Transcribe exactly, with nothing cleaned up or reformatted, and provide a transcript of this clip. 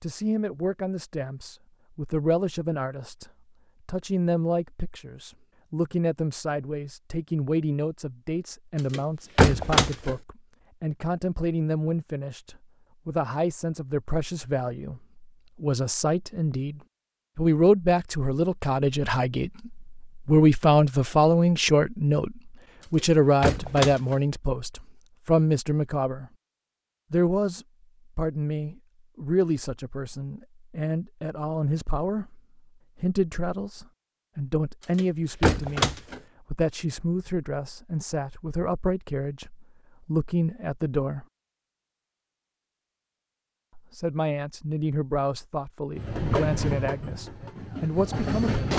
to see him at work on the stamps with the relish of an artist, touching them like pictures, looking at them sideways, taking weighty notes of dates and amounts in his pocketbook, and contemplating them when finished, with a high sense of their precious value, was a sight indeed. We rode back to her little cottage at Highgate, where we found the following short note, which had arrived by that morning's post, from Mister Micawber. There was, pardon me, really such a person, and at all in his power? Hinted Traddles, and don't any of you speak to me. With that she smoothed her dress, and sat with her upright carriage, looking at the door. Said my aunt, knitting her brows thoughtfully, and glancing at Agnes. And what's become of him?